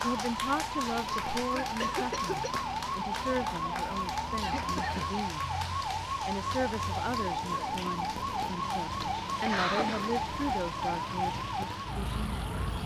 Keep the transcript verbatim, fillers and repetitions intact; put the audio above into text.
He had been taught to love the poor and the suffering, and to serve them at their own expense and inconvenience, and the service of others makes one unselfish. And Mother had lived through those dark days of persecution.